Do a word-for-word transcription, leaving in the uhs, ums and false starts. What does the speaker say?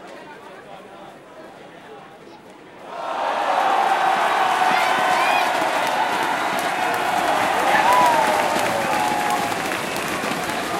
(no speech)